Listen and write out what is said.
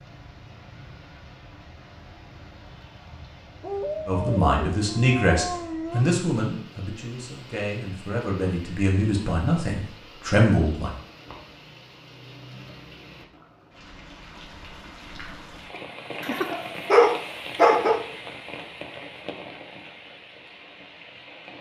of the mind of this negress, and this woman, habitually so gay and forever ready to be amused by nothing, trembled like.